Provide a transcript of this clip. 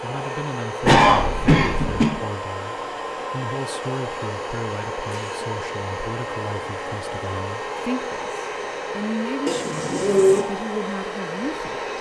There might have been an unfortunate fate for the poor boy, and the whole story threw a clear light upon the social and political life of Costa Grande. Think this, and you may be sure that he would not have anything.